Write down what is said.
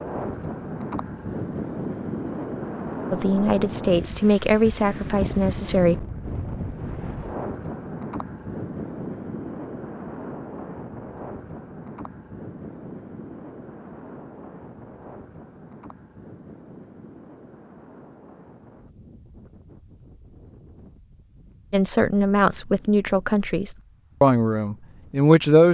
of the United States to make every sacrifice necessary in certain amounts with neutral countries. Drawing room, in which those